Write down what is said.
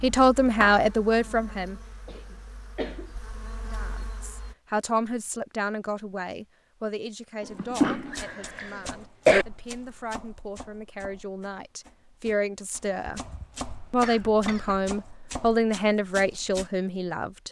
He told them how, at the word from him, how Tom had slipped down and got away, while the educated dog, at his command, had penned the frightened porter in the carriage all night, fearing to stir, while they bore him home, holding the hand of Rachel whom he loved.